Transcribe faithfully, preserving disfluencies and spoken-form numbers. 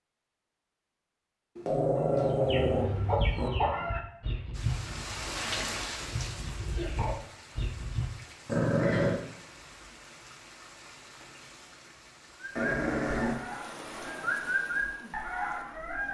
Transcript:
(no speech)